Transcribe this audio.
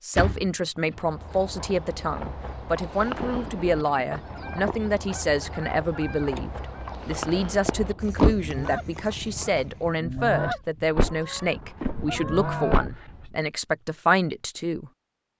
Self-interest may prompt falsity of the tongue, but if one prove to be a liar, nothing that he says can ever be believed. This leads us to the conclusion that because she said or inferred that there was no snake, we should look for one, and expect to find it too.